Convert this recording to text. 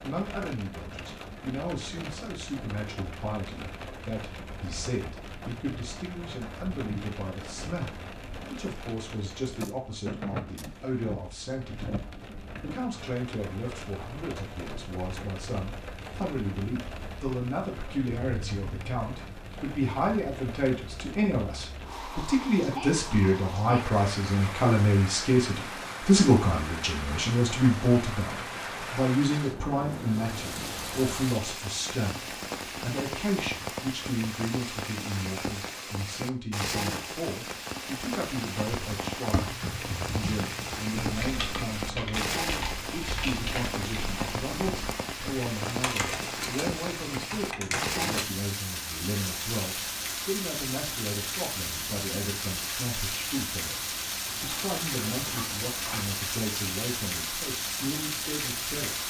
among other new gadgets, we now assume such supernatural quality that, he said, he could distinguish an unbeliever by the smell, which of course was just the opposite of the odour of sanctity. The Count's claim to have lived for hundreds of years was, by some, thoroughly believed. Still, another peculiarity of the Count would be highly advantageous to any of us, particularly at this period of high prices and culinary scarcity. Physical kind of regeneration was to be brought about by using the prime anatomy or philosopher's stone, and the acacia, which the ingredients were immortal in 1774, we took up in the boat at Schwab in Germany, and with the name of Count Sovereign, each to the composition of Ruggles or on the handle, ran away from his first book, population of the 11 or 12, putting out a masquerade of Scotland by the aid of some Scottish schoolfellows. It was frightened that most of the watchmen of the place away from the coast nearly scared with terror.